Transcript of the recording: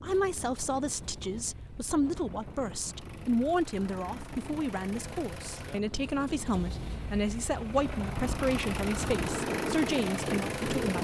I myself saw the stitches with some little one burst, and warned him thereof before we ran this course. And had taken off his helmet, and as he sat wiping the perspiration from his face, Sir James came up and took him by